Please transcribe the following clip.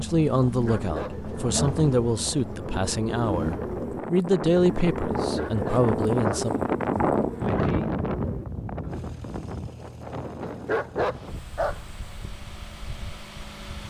actually on the lookout for something that will suit the passing hour. Read the daily papers, and probably in some...